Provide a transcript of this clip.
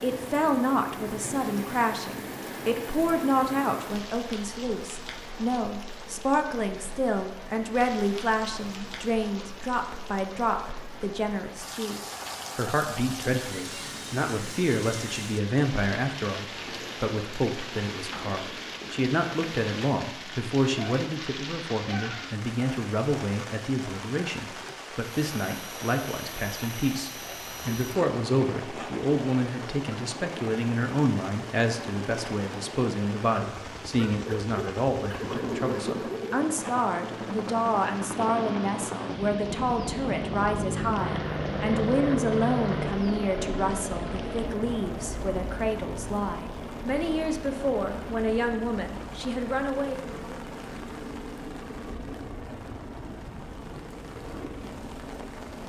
It fell not with a sudden crashing, it poured not out when open sluice, no, sparkling still and redly flashing, drained drop by drop the generous cheese. Her heart beat dreadfully, not with fear lest it should be a vampire after all, but with hope that it was Carl. She had not looked at it long before she wetted the tip of her forefinger and began to rub away at the obliteration. But this night likewise passed in peace, and before it was over, the old woman had taken to speculating in her own mind as to the best way of disposing of the body, seeing it was not at all likely to be troublesome. Unscarred, the daw and starling nestle where the tall turret rises high, and winds alone come near to rustle the thick leaves where their cradles lie. Many years before, when a young woman, she had run away from